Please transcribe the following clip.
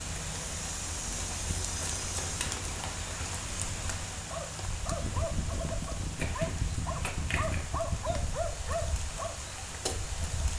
(no speech)